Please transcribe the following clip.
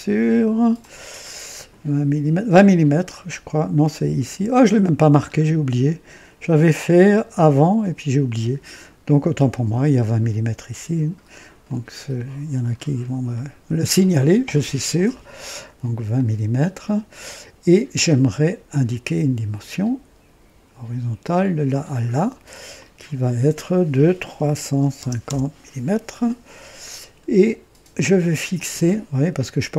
sur 20 mm, je crois. Non, c'est ici. Ah, je ne l'ai même pas marqué, j'ai oublié. J'avais fait avant et puis j'ai oublié. Donc autant pour moi, il y a 20 mm ici. Donc il y en a qui vont me le signaler, je suis sûr. Donc 20 mm. Et j'aimerais indiquer une dimension horizontale de là à là, qui va être de 350 mm. Et je vais fixer, oui, parce que je peux